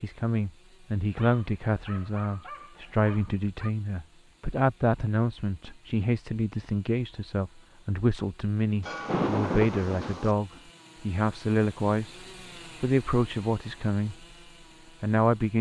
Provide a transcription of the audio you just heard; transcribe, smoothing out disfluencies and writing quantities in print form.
He's coming," and he clung to Catherine's arm, striving to detain her. But at that announcement she hastily disengaged herself and whistled to Minnie, who obeyed her like a dog. He half soliloquized, "For the approach of what is coming, and now I begin